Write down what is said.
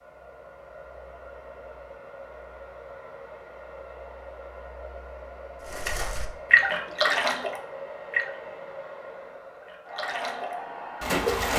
(no speech)